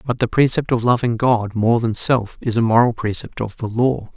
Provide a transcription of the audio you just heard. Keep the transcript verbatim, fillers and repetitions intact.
But the precept of loving God more than self is a moral precept of the law.